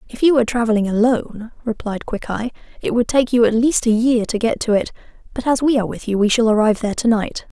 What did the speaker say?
"If you were travelling alone," replied Quickeye, "it would take you at least a year to get to it, but as we are with you we shall arrive there tonight.